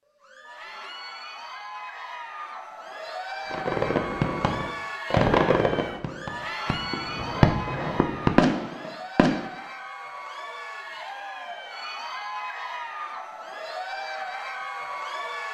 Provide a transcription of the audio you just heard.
(no speech)